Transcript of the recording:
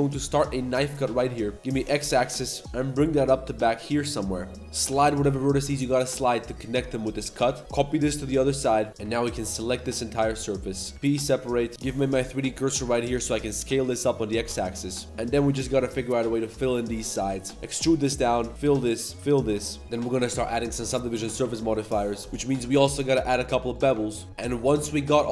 I'm going to start a knife cut right here. Give me x-axis and bring that up to back here somewhere. Slide whatever vertices you gotta slide to connect them with this cut. Copy this to the other side, and now we can select this entire surface. P, separate. Give me my 3D cursor right here so I can scale this up on the x-axis. And then we just gotta figure out a way to fill in these sides. Extrude this down, fill this. Then we're gonna start adding some subdivision surface modifiers, which means we also gotta add a couple of bevels. And once we got